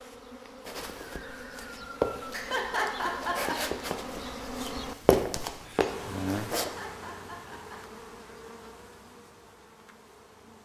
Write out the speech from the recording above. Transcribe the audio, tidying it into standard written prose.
(no speech)